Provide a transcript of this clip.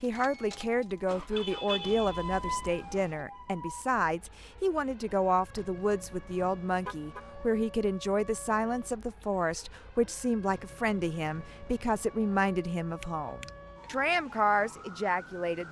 He hardly cared to go through the ordeal of another state dinner, and besides, he wanted to go off to the woods with the old monkey, where he could enjoy the silence of the forest, which seemed like a friend to him because it reminded him of home. "Tram cars!" ejaculated